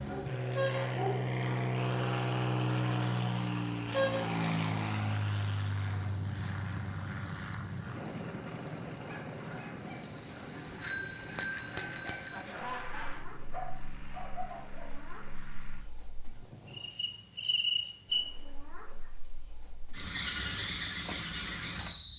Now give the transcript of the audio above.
(no speech)